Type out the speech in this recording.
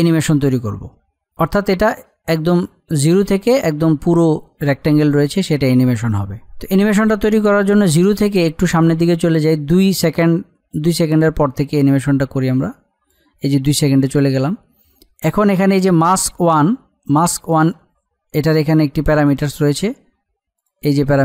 Animation তৈরি করব। অর্থাৎ এটা একদম জিরো থেকে একদম পুরো রেক্ট্যাঙ্গেল রয়েছে সেটা অ্যানিমেশন হবে। তো অ্যানিমেশনটা তৈরি করার জন্য জিরো থেকে একটু সামনের দিকে চলে যাই, 2 সেকেন্ডের পর থেকে অ্যানিমেশনটা করি আমরা। এই যে 2 সেকেন্ডে চলে গেলাম। এখন এখানে এই যে মাস্ক 1 এটার এখানে একটি প্যারামিটারস রয়েছে, এই যে